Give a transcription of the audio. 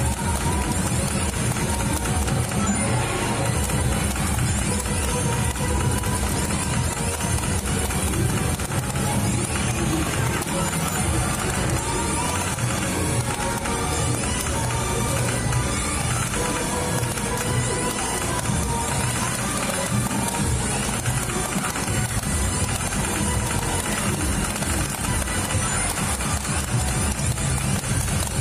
(no speech)